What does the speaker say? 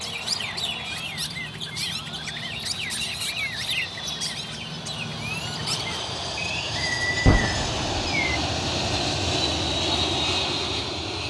(no speech)